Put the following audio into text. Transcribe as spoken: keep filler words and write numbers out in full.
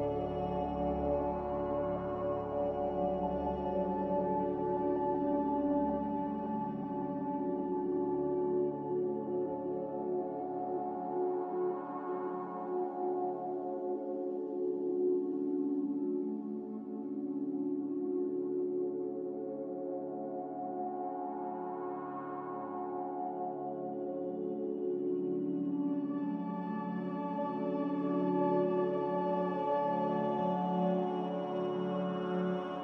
(no speech)